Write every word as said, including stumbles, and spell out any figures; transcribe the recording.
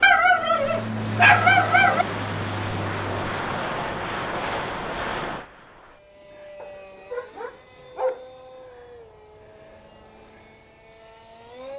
(no speech)